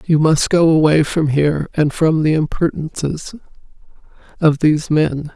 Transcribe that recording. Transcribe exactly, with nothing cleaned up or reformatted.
You must go away from here and from the impertinences of these men.